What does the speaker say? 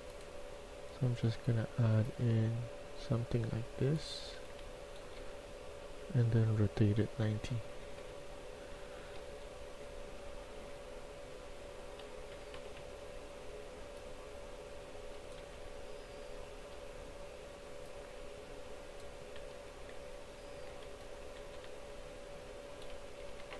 So I'm just gonna add in something like this and then rotate it 90.